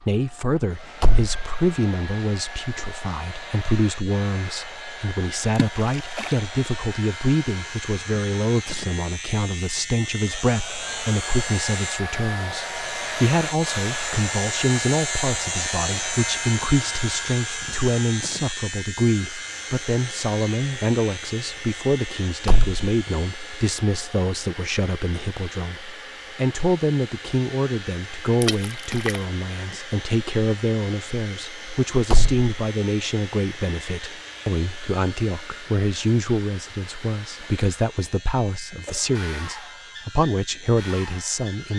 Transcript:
Nay, further, his privy member was putrefied and produced worms, and when he sat upright, he had a difficulty of breathing, which was very loathsome on account of the stench of his breath and the quickness of its returns. He had also convulsions in all parts of his body, which increased his strength to an insufferable degree. But then Salome and Alexis, before the king's death was made known, dismissed those that were shut up in the hippodrome, and told them that the king ordered them to go away to their own lands and take care of their own affairs, which was esteemed by the nation a great benefit, owing to Antioch, where his usual residence was, because that was the palace of the Syrians, upon which Herod laid his son in